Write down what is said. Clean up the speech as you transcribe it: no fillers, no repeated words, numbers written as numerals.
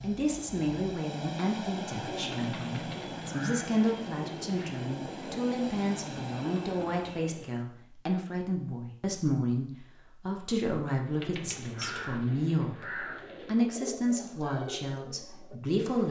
And this is Mary Whalen and Introduction. As Mrs. Kendall clattered some drum, two limp hands belonging to a white-faced girl and a frightened boy. Next morning, after the arrival of its guest from New York, an existence of wild shouts, gleeful